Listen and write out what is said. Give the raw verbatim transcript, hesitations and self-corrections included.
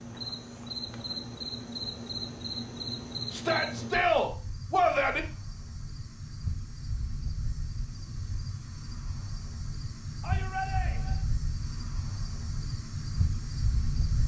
Stand still! Well then... Are you ready?